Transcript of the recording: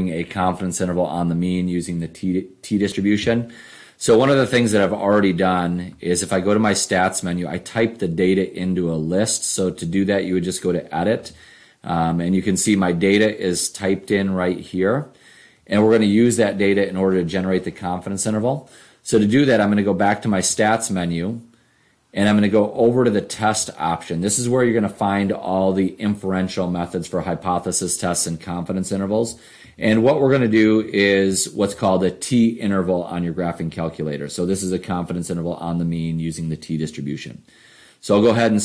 a confidence interval on the mean using the t-distribution. So one of the things that I've already done is if I go to my stats menu, I type the data into a list. So to do that, you would just go to edit, and you can see my data is typed in right here. And we're going to use that data in order to generate the confidence interval. So to do that, I'm going to go back to my stats menu, and I'm going to go over to the test option. This is where you're going to find all the inferential methods for hypothesis tests and confidence intervals. And what we're going to do is what's called a t-interval on your graphing calculator. So this is a confidence interval on the mean using the t-distribution. So I'll go ahead and